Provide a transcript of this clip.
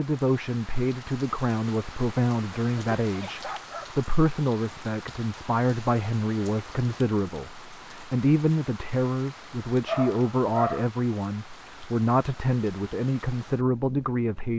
The devotion paid to the crown was profound during that age. The personal respect inspired by Henry was considerable, and even the terrors with which he overawed everyone were not attended with any considerable degree of hatred.